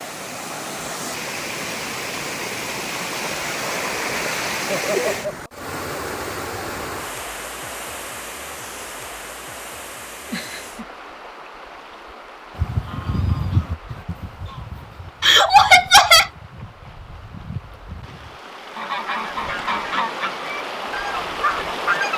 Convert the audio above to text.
(no speech)